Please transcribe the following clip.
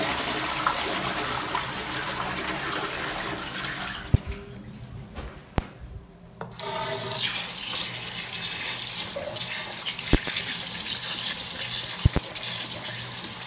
(no speech)